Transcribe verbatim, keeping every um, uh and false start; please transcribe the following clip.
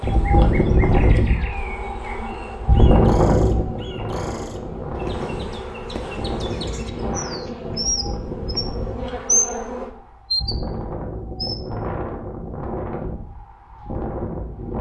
(no speech)